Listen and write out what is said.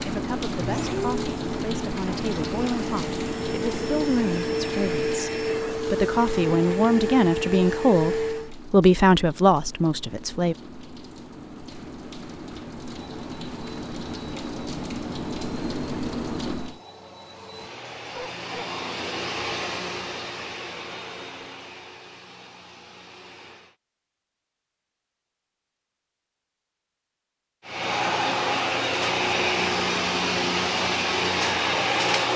if a cup of the best coffee were placed upon a table boiling hot, it will fill the room with its fragrance. But the coffee, when warmed again after being cold, will be found to have lost most of its flavor.